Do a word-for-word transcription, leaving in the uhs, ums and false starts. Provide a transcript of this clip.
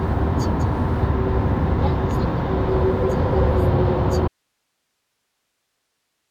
(no speech)